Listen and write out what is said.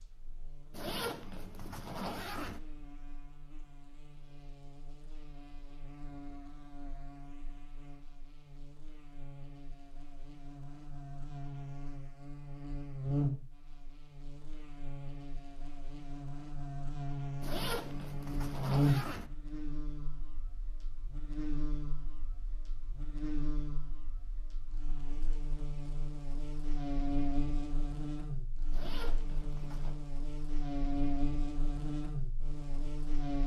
(no speech)